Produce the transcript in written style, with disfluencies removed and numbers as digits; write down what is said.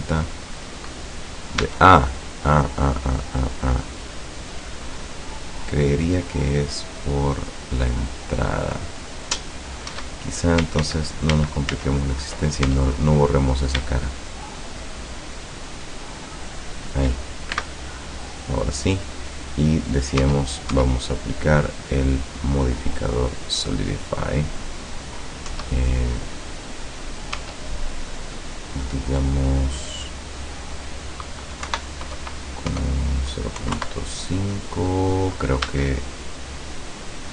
Creería que es por la entrada. Quizá entonces no nos compliquemos la existencia y no borremos esa cara. Ahí. Ahora sí. Y decíamos, vamos a aplicar el modificador Solidify. Digamos con 0.5, creo que